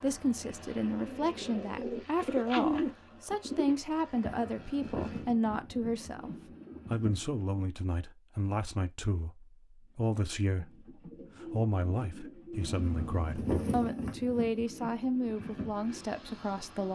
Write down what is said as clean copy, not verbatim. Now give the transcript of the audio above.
This consisted in the reflection that, after all, such things happen to other people and not to herself. I've been so lonely tonight, and last night too. All this year. All my life, he suddenly cried. The moment the two ladies saw him move with long steps across the lawn.